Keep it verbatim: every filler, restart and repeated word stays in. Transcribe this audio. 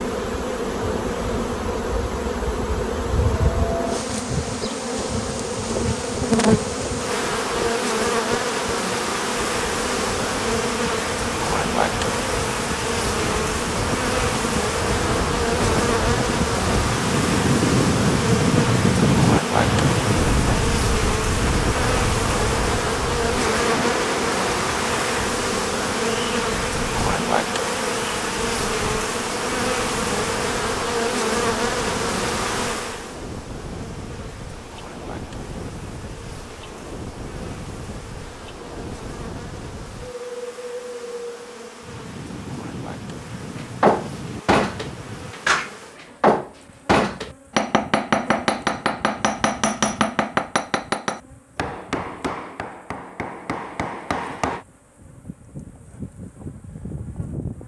(no speech)